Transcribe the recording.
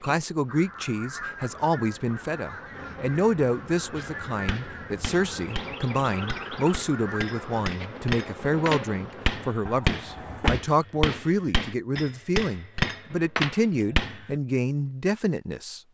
Classical Greek cheese has always been Feta, and no doubt this was the kind that Circe combined most suitably with wine to make a farewell drink for her lovers. I talked more freely to get rid of the feeling, but it continued and gained definiteness.